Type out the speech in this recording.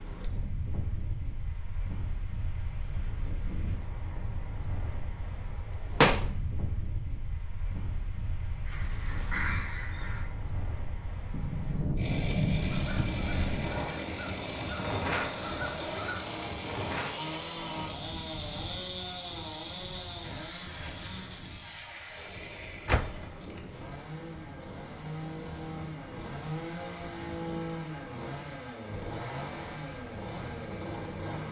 (no speech)